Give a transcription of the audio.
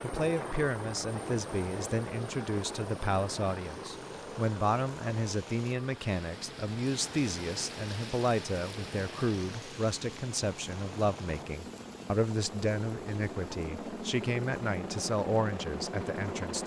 The play of Pyramus and Thisbe is then introduced to the palace audience, when Bottom and his Athenian mechanics amuse Theseus and Hippolyta with their crude, rustic conception of lovemaking. Out of this den of iniquity, she came at night to sell oranges at the entrance